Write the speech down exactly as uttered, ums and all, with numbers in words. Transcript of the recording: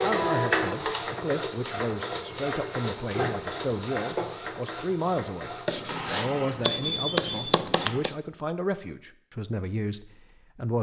As I have said, the cliff, which rose straight up from the plain like a stone wall, was three miles away, nor was there any other spot in which I could find a refuge, which was never used, and was